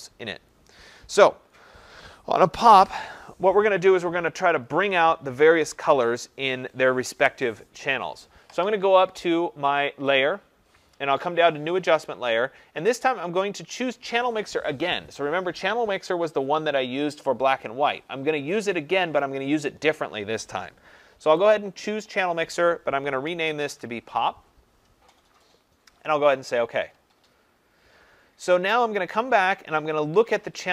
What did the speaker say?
in it. So on a pop, what we're going to do is we're going to try to bring out the various colors in their respective channels. So I'm going to go up to my layer, and I'll come down to New Adjustment Layer, and this time I'm going to choose Channel Mixer again. So remember, Channel Mixer was the one that I used for black and white. I'm going to use it again, but I'm going to use it differently this time. So I'll go ahead and choose Channel Mixer, but I'm going to rename this to be Pop, and I'll go ahead and say OK. So now I'm going to come back and I'm going to look at the channel